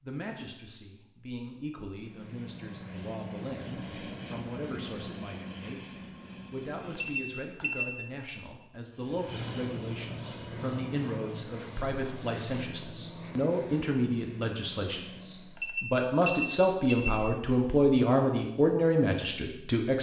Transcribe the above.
The magistracy, being equally the ministers of the law of the land, from whatever source it might emanate, would doubtless be as ready to guard the national as the local regulations from the inroads of private licentiousness. No intermediate legislations, but must itself be empowered to employ the arm of the ordinary magistrate to execute